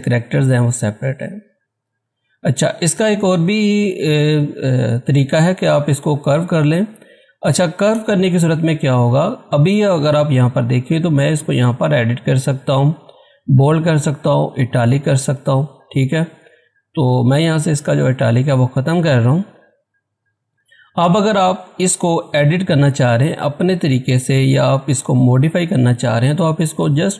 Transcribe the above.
Characters हैं वो separate है। अच्छा, इसका एक और भी तरीका है कि आप इसको कर्व कर लें। अच्छा, कर्व करने की सूरत में क्या होगा, अभी अगर आप यहाँ पर देखिए तो मैं इसको यहाँ पर एडिट कर सकता हूँ, बोल्ड कर सकता हूँ, इटालिक कर सकता हूँ, ठीक है। तो मैं यहाँ से इसका जो इटालिक है वो ख़त्म कर रहा हूँ। अब अगर आप इसको एडिट करना चाह रहे हैं अपने तरीके से या आप इसको मॉडिफाई करना चाह रहे हैं तो आप इसको जस्ट